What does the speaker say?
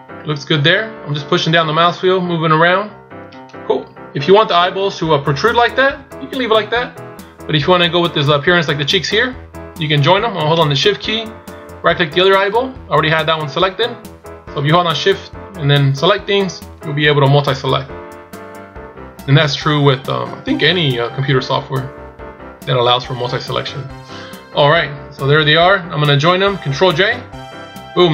Looks good there. I'm just pushing down the mouse wheel, moving around. Cool. If you want the eyeballs to protrude like that, you can leave it like that. But if you want to go with this appearance like the cheeks here, you can join them. I'll hold on the shift key, right click the other eyeball. I already had that one selected. So if you hold on shift and then select things, you'll be able to multi-select. And that's true with I think any computer software that allows for multi-selection. Alright, so there they are. I'm going to join them, Control J.